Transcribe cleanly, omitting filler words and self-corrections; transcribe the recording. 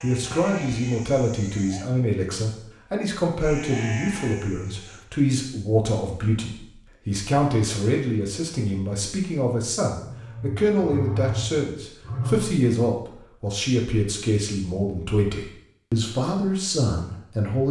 He ascribed his immortality to his own elixir and his comparatively youthful appearance to his water of beauty. His countess readily assisting him by speaking of her son, a colonel in the Dutch service, 50 years old, while she appeared scarcely more than 20. His father's son and holy